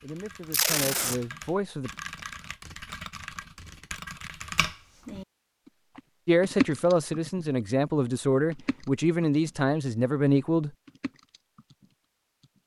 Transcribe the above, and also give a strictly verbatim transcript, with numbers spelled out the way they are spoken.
In the midst of this tumult, the voice of the... Dare set your fellow citizens an example of disorder, which even in these times has never been equaled?